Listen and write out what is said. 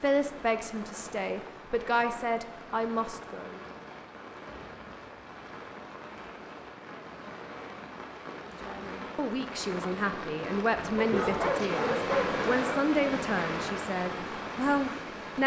Phyllis begged him to stay, but Guy said, "I must go." For weeks she was unhappy and wept many bitter tears. When Sunday returned, she said, "Well,